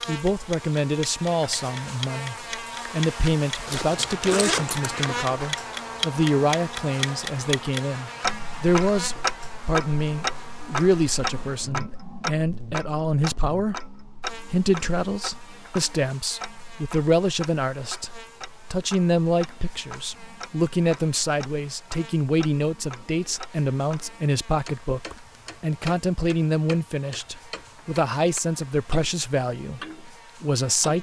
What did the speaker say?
We both recommended a small sum of money, and the payment without stipulation to Mr. Micawber of the Uriah claims as they came in. There was, pardon me, really such a person, and at all in his power? Hinted Traddles. The stamps, with the relish of an artist, touching them like pictures, looking at them sideways, taking weighty notes of dates and amounts in his pocketbook, and contemplating them when finished, with a high sense of their precious value, was a sight